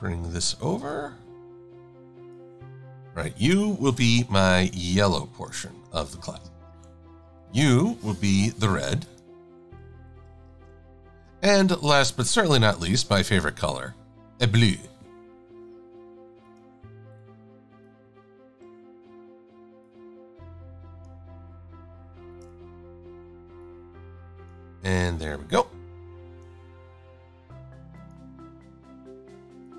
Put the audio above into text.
Bring this over. Right, you will be my yellow portion of the cloud. You will be the red. And last but certainly not least, my favorite color, a blue. And there we go.